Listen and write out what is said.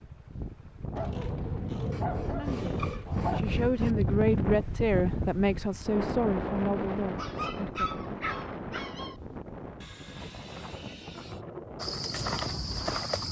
She showed him the great red tear that makes us so sorry for noble dogs and crocodiles.